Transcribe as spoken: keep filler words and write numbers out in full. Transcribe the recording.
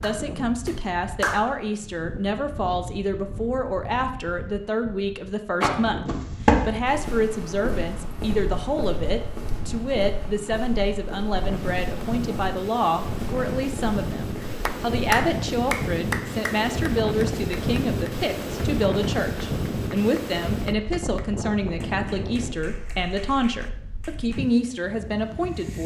Thus it comes to pass that our Easter never falls either before or after the third week of the first month, but has for its observance either the whole of it, to wit, the seven days of unleavened bread appointed by the law, or at least some of them. How the abbot Ceolfrid sent master builders to the king of the Picts to build a church, and with them an epistle concerning the Catholic Easter and the tonsure. A keeping Easter has been appointed for